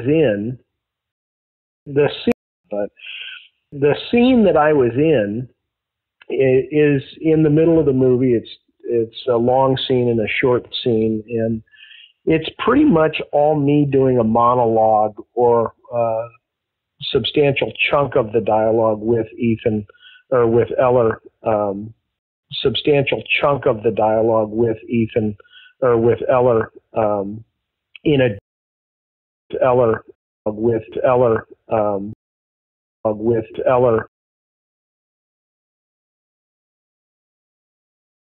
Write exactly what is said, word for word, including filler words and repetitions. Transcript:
in the scene, but the scene that I was in is in the middle of the movie. It's it's a long scene and a short scene, and it's pretty much all me doing a monologue or a substantial chunk of the dialogue with Ethan or with Eller. Um, substantial chunk of the dialogue with Ethan or with Eller um, in a Eller with Eller um, with Eller